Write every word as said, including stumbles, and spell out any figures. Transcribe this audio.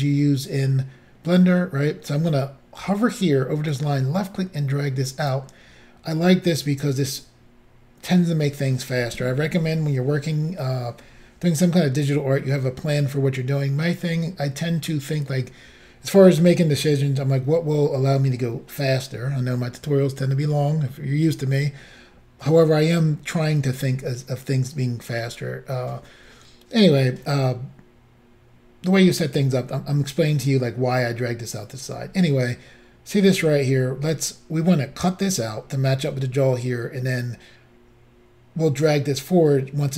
you use in Blender, right? So I'm going to hover here over this line, left click and drag this out. I like this because this tends to make things faster. I recommend when you're working, uh, doing some kind of digital art, you have a plan for what you're doing. My thing, I tend to think like, as far as making decisions, I'm like, what will allow me to go faster? I know my tutorials tend to be long, if you're used to me. However, I am trying to think of, of things being faster. Uh, anyway, uh, the way you set things up, I'm, I'm explaining to you like why I dragged this out this side. Anyway, see this right here? Let's, we want to cut this out to match up with the jaw here, and then we'll drag this forward once